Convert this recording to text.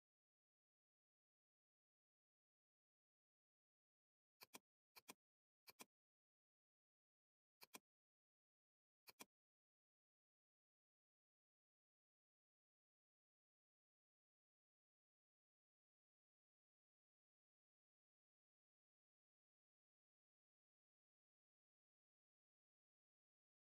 (no speech)